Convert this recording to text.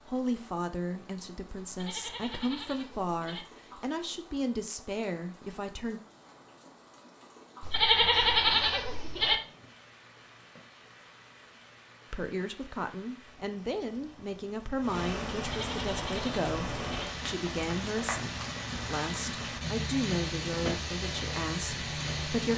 "Holy Father," answered the princess, "I come from far, and I should be in despair if I turned..." her ears with cotton, and then, making up her mind which was the best way to go, she began her ascent. At last, "I do know the road for which you ask, but your